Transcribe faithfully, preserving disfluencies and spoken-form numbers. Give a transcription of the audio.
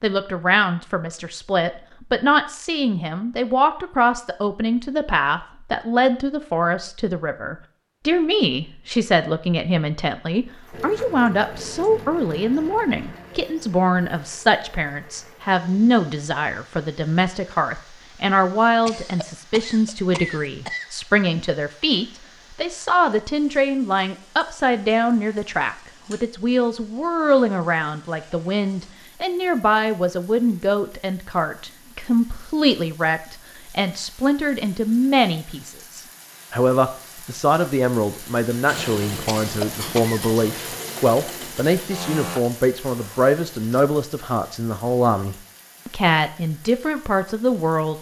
They looked around for Mister Split, but not seeing him, they walked across the opening to the path that led through the forest to the river. "Dear me," she said, looking at him intently, "are you wound up so early in the morning?" Kittens born of such parents have no desire for the domestic hearth and are wild and suspicious to a degree. Springing to their feet, they saw the tin train lying upside down near the track, with its wheels whirling around like the wind, and nearby was a wooden goat and cart, completely wrecked and splintered into many pieces. However, the sight of the emerald made them naturally inclined to the former belief. Well, beneath this uniform beats one of the bravest and noblest of hearts in the whole army. Cat in different parts of the world